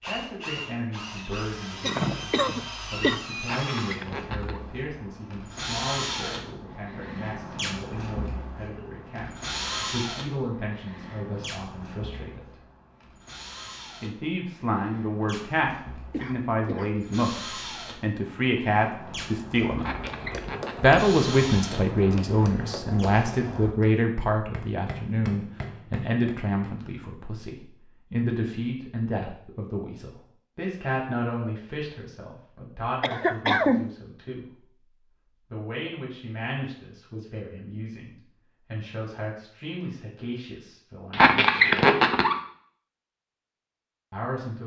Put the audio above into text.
Transportate enemies to birds and fish, but it is surprising with the terrible Pearson's even smallest birds will attack nests when the no predatory catch, whose evil intentions are thus often frustrated. In thieves' slang, the word cat signifies a lady's muff, and to free a cat, to steal a man. Battle was witnessed by Gracie's owners and lasted for the greater part of the afternoon and ended triumphantly for Pussy, in the defeat and death of the weasel. This cat not only fished herself, but taught her children to do so too. The way in which she managed this was very amusing, and shows how extremely sagacious the lion is. Hours until